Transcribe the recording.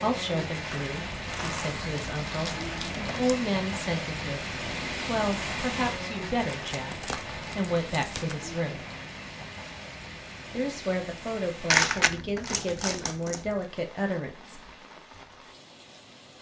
"I'll show them to you," he said to his uncle. Old Man assented with, "Well, perhaps you'd better, Jack," and went back to his room. Here's where the photoplay can begin to give him a more delicate utterance.